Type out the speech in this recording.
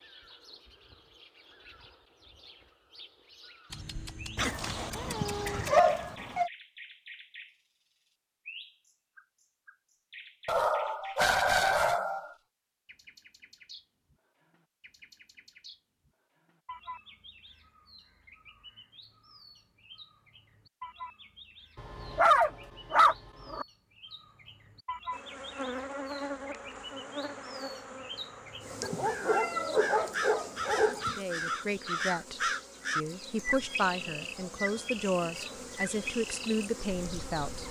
Great regret. He pushed by her and closed the door as if to exclude the pain he felt.